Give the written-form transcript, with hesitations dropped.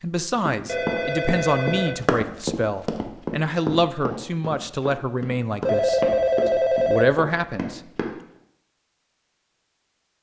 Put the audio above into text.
And besides, it depends on me to break the spell, and I love her too much to let her remain like this. Whatever happens,